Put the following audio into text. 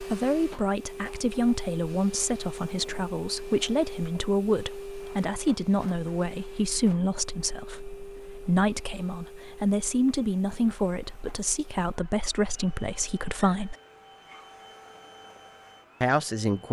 A very bright, active young tailor once set off on his travels, which led him into a wood, and as he did not know the way, he soon lost himself. Night came on, and there seemed to be nothing for it but to seek out the best resting place he could find. The house is in